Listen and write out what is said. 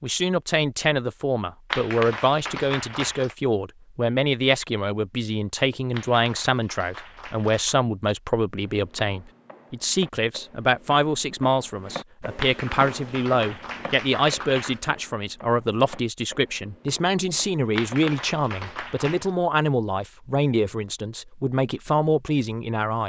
We soon obtained 10 of the former, but were advised to go into Disco Fjord, where many of the Eskimo were busy in taking and drying salmon trout, and where some would most probably be obtained. Its sea cliffs, about 5 or 6 miles from us, appear comparatively low, yet the icebergs detached from it are of the loftiest description. This mountain scenery is really charming, but a little more animal life, reindeer for instance, would make it far more pleasing in our eyes.